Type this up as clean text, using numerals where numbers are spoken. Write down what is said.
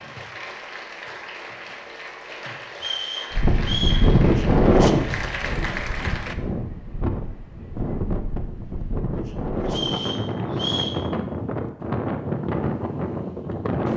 (no speech)